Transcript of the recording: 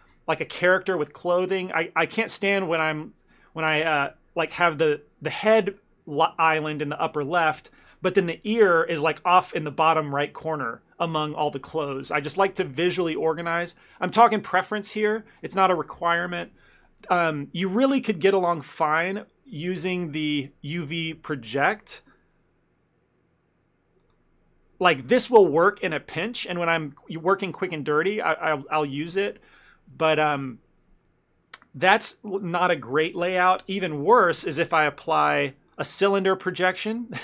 like a character with clothing. I can't stand when I like have the head island in the upper left, but then the ear is like off in the bottom right corner among all the clothes. I just like to visually organize. I'm talking preference here. It's not a requirement. You really could get along fine using the UV project. Like this will work in a pinch, and when I'm working quick and dirty, I'll use it. But that's not a great layout. Even worse is if I apply a cylinder projection.